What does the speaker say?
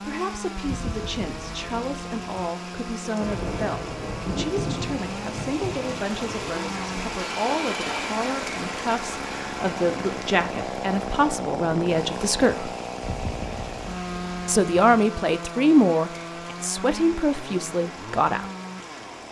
Perhaps a piece of the chintz, trellis and all, could be sewn over the belt, and she was determined to have single little bunches of roses covered all over the collar and cuffs of the jacket, and if possible around the edge of the skirt. So the army played 3 more, and sweating profusely, got out.